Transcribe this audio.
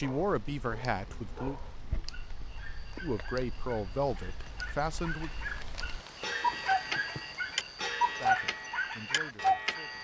She wore a beaver hat with blue of gray pearl velvet, fastened with embroidery.